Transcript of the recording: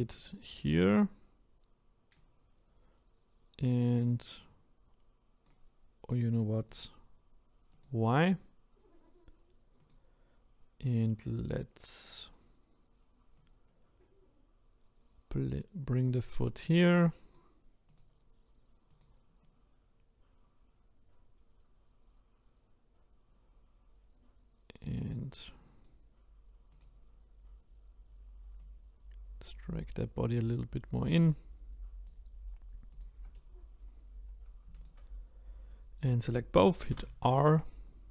it here and, oh, you know what, Y, and let's bring the foot here. And let's drag that body a little bit more in. And select both, hit R,